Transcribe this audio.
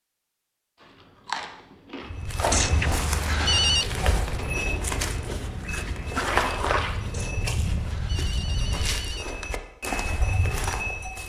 (no speech)